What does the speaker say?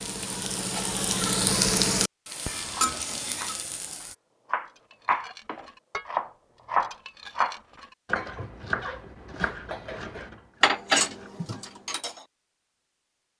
(no speech)